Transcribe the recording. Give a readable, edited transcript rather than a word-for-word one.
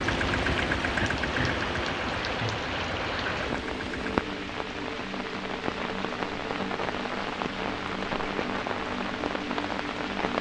(no speech)